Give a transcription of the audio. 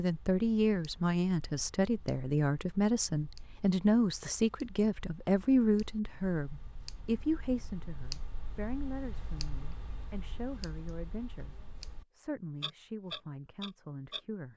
than 30 years my aunt has studied there the art of medicine, and knows the secret gift of every root and herb. If you hasten to her, bearing letters from me, and show her your adventure, certainly she will find counsel and cure."